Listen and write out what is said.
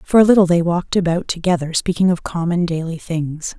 For a little they walked about together, speaking of common daily things.